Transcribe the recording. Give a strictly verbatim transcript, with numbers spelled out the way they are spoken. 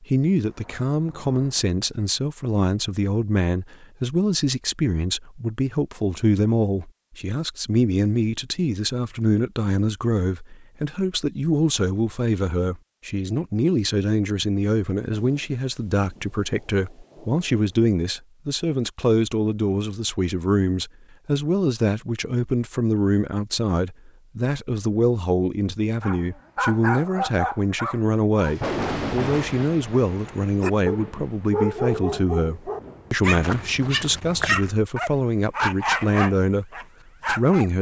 He knew that the calm common sense and self-reliance of the old man, as well as his experience, would be helpful to them all. She asks Mimi and me to tea this afternoon at Diana's Grove, and hopes that you also will favour her. She is not nearly so dangerous in the open as when she has the dark to protect her. While she was doing this, the servants closed all the doors of the suite of rooms, as well as that which opened from the room outside, that of the well-hole into the avenue. She will never attack when she can run away, although she knows well that running away would probably be fatal to her. In official matter, she was disgusted with her for following up the rich landowner, throwing her